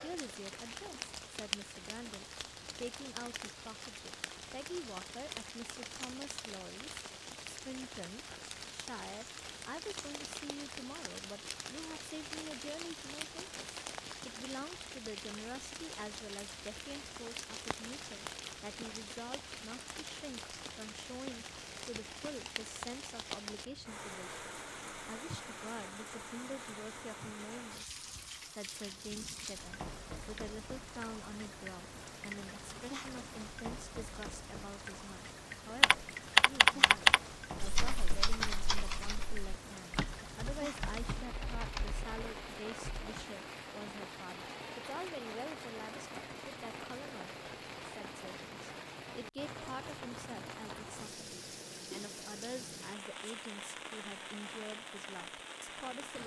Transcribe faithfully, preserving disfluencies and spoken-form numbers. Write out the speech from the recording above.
"Here is your address," said Mister Brandon, taking out his pocketbook. "Peggy Walker at Mister Thomas Lorry's, Swinton, Shire. I was going to see you tomorrow, but you have saved me a journey to no purpose." It belonged to the generosity as well as defiant force of his nature that he resolved not to shrink from showing to the full his sense of obligation to Billy. "I wish to God we could hinder the work of knowing," said Sir James Chetham, with a little frown on his brow and an expression of intense disgust about his mouth. However, he was married. I saw her wedding ring on that wonderful left hand. Otherwise, I should have thought the sallow-faced bishop was her father. "It's all very well for Lavistock to put that colour on," said Sir James. It gave part of himself as the suffering, and of others as the agents who had endured his lot. His codicil